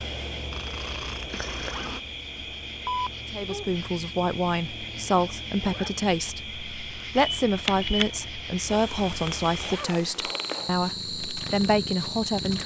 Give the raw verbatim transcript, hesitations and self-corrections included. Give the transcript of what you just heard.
Tablespoonfuls of white wine, salt and pepper to taste. Let simmer five minutes and serve hot on slices of toast. Then bake in a hot oven